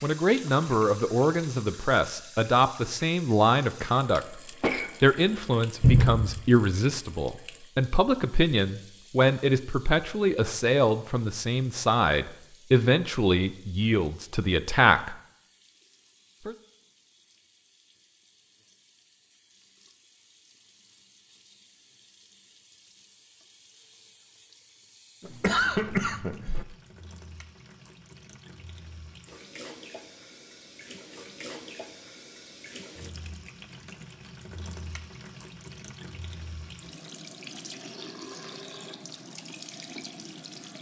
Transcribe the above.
When a great number of the organs of the press adopt the same line of conduct, their influence becomes irresistible; and public opinion, when it is perpetually assailed from the same side, eventually yields to the attack.